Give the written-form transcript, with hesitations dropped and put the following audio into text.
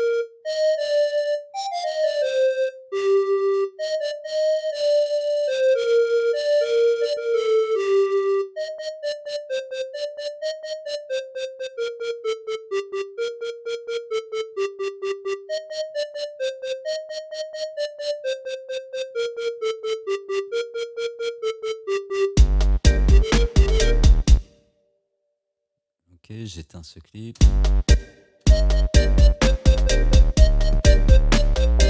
J'éteins ce clip.